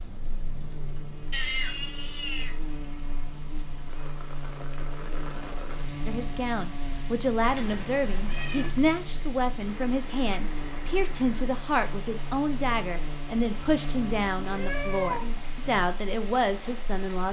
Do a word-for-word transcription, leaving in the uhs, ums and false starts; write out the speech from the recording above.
his gown, which Aladdin observing, he snatched the weapon from his hand, pierced him to the heart with his own dagger, and then pushed him down on the floor. He had no doubt that it was his son in law's